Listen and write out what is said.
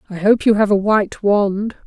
I hope you have a white wand.